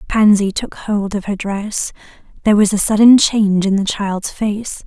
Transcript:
Pansy took hold of her dress. There was a sudden change in the child's face.